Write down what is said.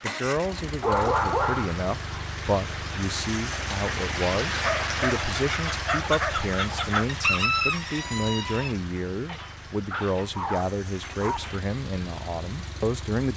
The girls of the village were pretty enough, but you see how it was. Through the position to keep up appearance, the main Ting couldn't be familiar during the year with the girls who gathered his grapes for him in the autumn. During the